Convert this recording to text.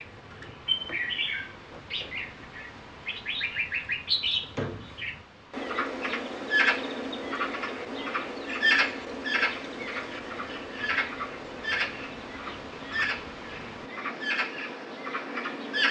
(no speech)